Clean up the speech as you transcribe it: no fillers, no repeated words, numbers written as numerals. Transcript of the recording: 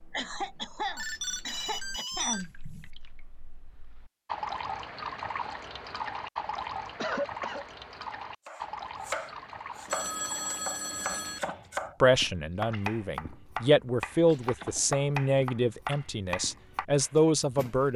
Expression and unmoving, yet were filled with the same negative emptiness as those of a bird